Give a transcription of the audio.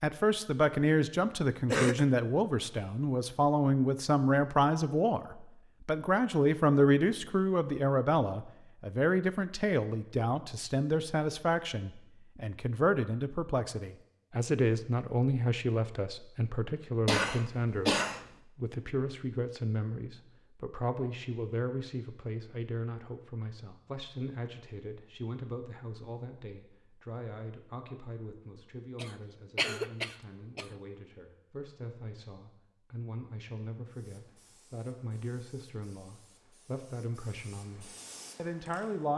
At first, the Buccaneers jumped to the conclusion that Wolverstone was following with some rare prize of war. But gradually, from the reduced crew of the Arabella, a very different tale leaked out to stem their satisfaction and convert it into perplexity. As it is, not only has she left us, and particularly Prince Andrew, with the purest regrets and memories, but probably she will there receive a place I dare not hope for myself. Flushed and agitated, she went about the house all that day, dry-eyed, occupied with most trivial matters as if not understanding what awaited her. First death I saw, and one I shall never forget, that of my dear sister-in-law, left that impression on me. Had entirely lost